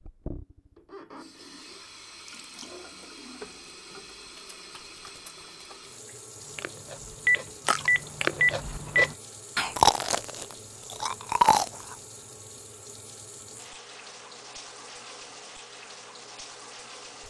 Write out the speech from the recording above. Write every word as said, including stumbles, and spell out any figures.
(no speech)